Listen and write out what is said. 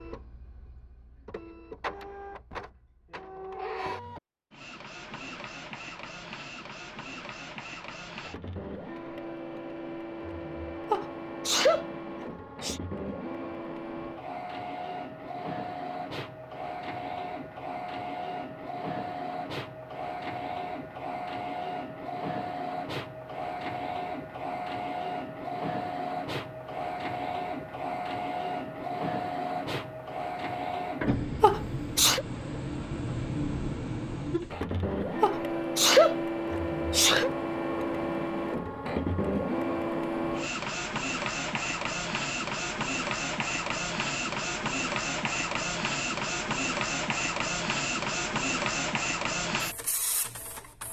(no speech)